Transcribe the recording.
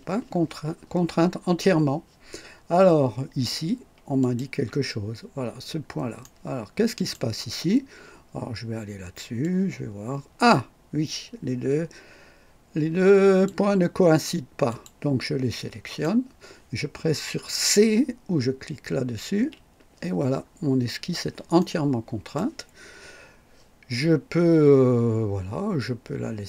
Pas contrainte entièrement. Alors ici, on m'indique quelque chose. Voilà, ce point-là. Alors, qu'est-ce qui se passe ici? Alors, je vais aller là-dessus, je vais voir. Ah, oui, les deux points ne coïncident pas. Donc, je les sélectionne. Je presse sur C, ou je clique là-dessus. Et voilà, mon esquisse est entièrement contrainte. Je peux, voilà, je peux la laisser